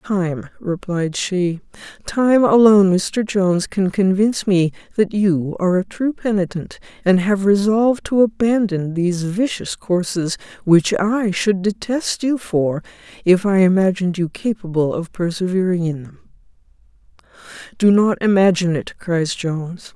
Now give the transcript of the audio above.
"Time," replied she. "Time alone, Mr. Jones, can convince me that you are a true penitent, and have resolved to abandon these vicious courses, which I should detest you for, if I imagined you capable of persevering in them." "Do not imagine it," cries Jones.